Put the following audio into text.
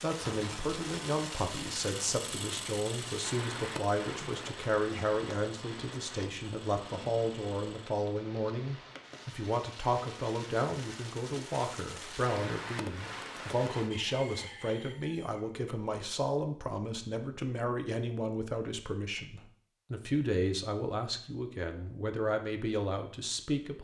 "That's an impertinent young puppy," said Septimus Jones, as soon as the fly which was to carry Harry Annesley to the station had left the hall door on the following morning. "If you want to talk a fellow down, you can go to Walker, Brown, or Green. If Uncle Michel is afraid of me, I will give him my solemn promise never to marry anyone without his permission. In a few days I will ask you again whether I may be allowed to speak